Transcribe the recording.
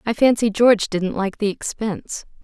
I fancy George didn't like the expense.